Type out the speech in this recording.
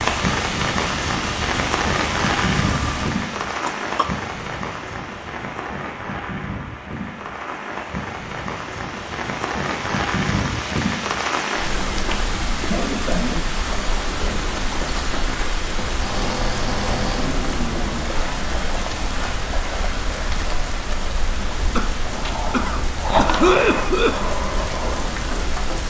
(no speech)